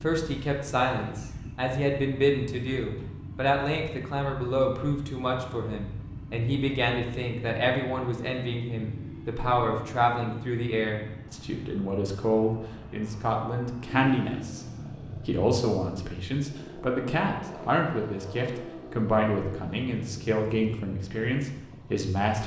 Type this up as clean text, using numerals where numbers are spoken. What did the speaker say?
First he kept silence, as he had been bidden to do, but at length the clamour below proved too much for him, and he began to think that every one was envying him the power of travelling through the air. In what is called in Scotland candiness. He also wants patience, but the cat, armed with this gift, combined with cunning and skill gained from experience, is master